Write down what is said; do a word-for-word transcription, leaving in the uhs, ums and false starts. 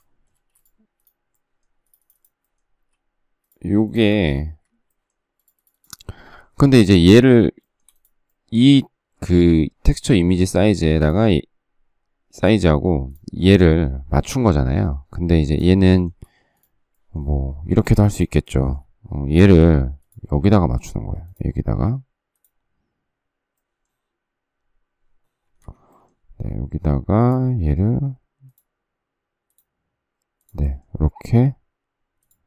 요게 근데 이제 얘를 이 그 텍스처 이미지 사이즈에다가 이 사이즈하고 얘를 맞춘 거잖아요. 근데 이제 얘는 뭐 이렇게도 할 수 있겠죠. 어, 얘를 여기다가 맞추는 거예요. 여기다가 네, 여기다가 얘를 네, 이렇게